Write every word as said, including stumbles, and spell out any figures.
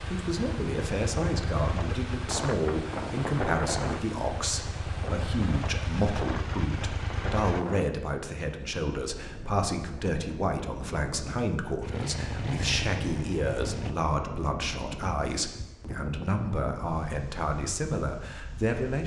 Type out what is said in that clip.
It was not really a fair-sized garden, but it looked small in comparison with the ox, a huge, mottled brute, dull red about the head and shoulders, passing to dirty white on the flanks and hindquarters, with shaggy ears and large bloodshot eyes. And number are entirely similar. Their relation